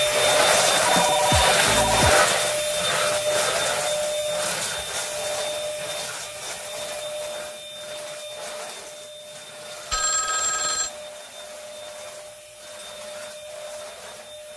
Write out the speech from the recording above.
(no speech)